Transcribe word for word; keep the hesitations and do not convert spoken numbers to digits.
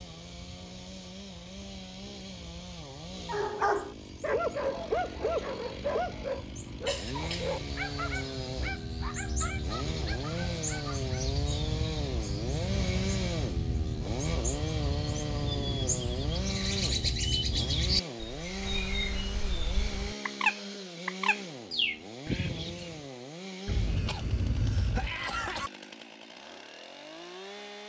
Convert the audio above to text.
(no speech)